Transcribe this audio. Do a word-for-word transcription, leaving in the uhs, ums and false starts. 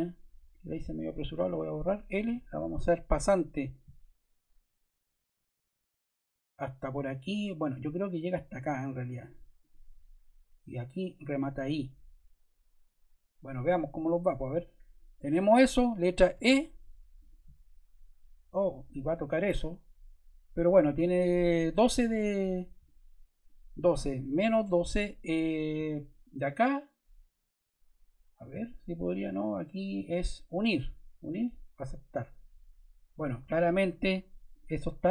La hice medio apresurado, lo voy a borrar. L la vamos a hacer pasante hasta por aquí. Bueno, yo creo que llega hasta acá en realidad. Y aquí remata ahí. Bueno, veamos cómo los va. Pues a ver, tenemos eso, letra E. Oh, y va a tocar eso. Pero bueno, tiene doce de doce, menos doce eh, de acá. A ver si podría, no, aquí es unir, unir, aceptar. Bueno, claramente eso está